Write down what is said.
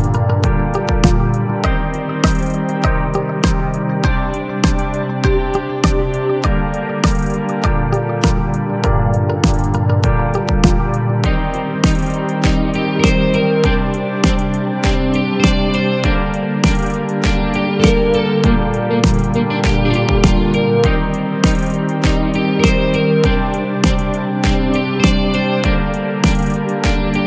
(no speech)